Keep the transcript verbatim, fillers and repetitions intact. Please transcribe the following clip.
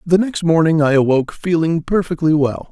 The next morning I awoke feeling perfectly well.